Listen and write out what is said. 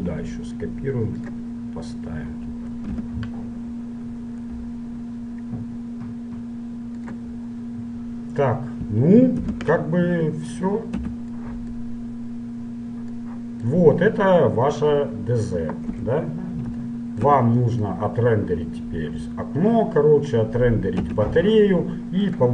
Дальше скопируем, поставим. Так, ну, как бы все. Вот, это ваша DZ, да? Вам нужно отрендерить теперь окно, короче, отрендерить батарею и